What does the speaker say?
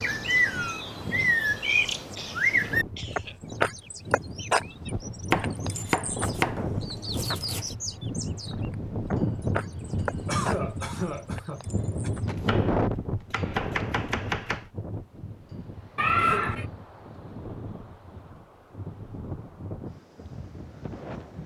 (no speech)